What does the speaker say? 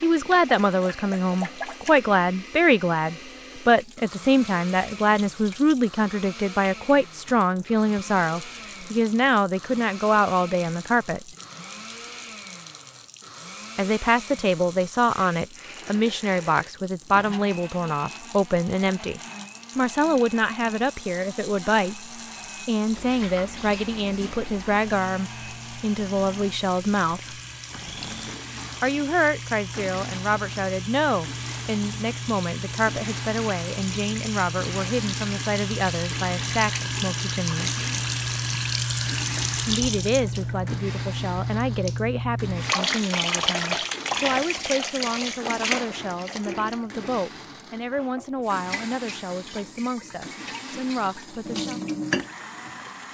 He was glad that Mother was coming home. Quite glad, very glad. But at the same time, that gladness was rudely contradicted by a quite strong feeling of sorrow, because now they could not go out all day on the carpet. As they passed the table, they saw on it a missionary box with its bottom label torn off, open and empty. Marcella would not have it up here if it would bite. And saying this, Raggedy Andy put his rag arm into the lovely shelled mouth. "Are you hurt?" cried Cyril, and Robert shouted, "No!" And next moment the carpet had sped away, and Jane and Robert were hidden from the sight of the others by a stack of smoky chimneys. "Indeed it is," replied the beautiful shell, "and I get a great happiness from singing all the time. So I was placed along with a lot of other shells in the bottom of the boat, and every once in a while another shell was placed amongst us. When rough, but the shell..."